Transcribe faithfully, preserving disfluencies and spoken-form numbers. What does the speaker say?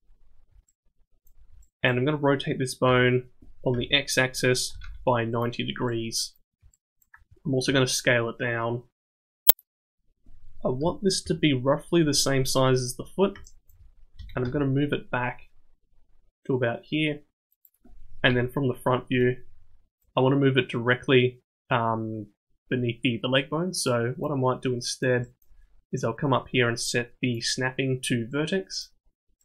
And I'm going to rotate this bone on the x-axis by ninety degrees. I'm also going to scale it down. I want this to be roughly the same size as the foot, and I'm going to move it back to about here. And then from the front view, I want to move it directly um, beneath the, the leg bone. So what I might do instead is I'll come up here and set the snapping to vertex.